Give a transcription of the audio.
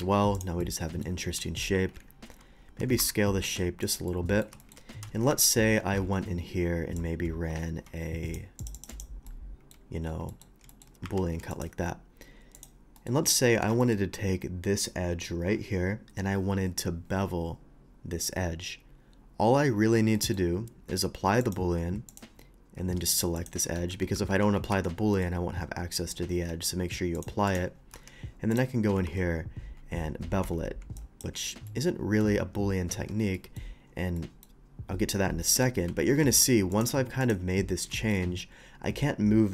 as well. Now we just have an interesting shape. Maybe scale the shape just a little bit. And let's say I went in here and maybe ran a, Boolean cut like that. And let's say I wanted to take this edge right here and I wanted to bevel this edge. All I really need to do is apply the Boolean and then just select this edge, because if I don't apply the Boolean, I won't have access to the edge. So make sure you apply it. And then I can go in here and bevel it, which isn't really a Boolean technique. And I'll get to that in a second, but you're going to see once I've kind of made this change, I can't move